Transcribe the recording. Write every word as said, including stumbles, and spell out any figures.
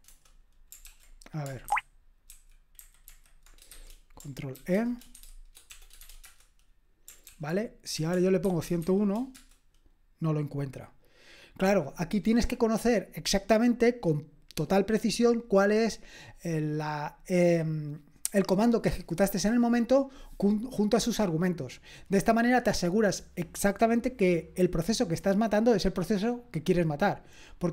A ver. Control E. ¿Vale? Si ahora yo le pongo ciento uno, no lo encuentra. Claro, aquí tienes que conocer exactamente, con total precisión, cuál es el, la, eh, el comando que ejecutaste en el momento junto a sus argumentos. De esta manera te aseguras exactamente que el proceso que estás matando es el proceso que quieres matar. Porque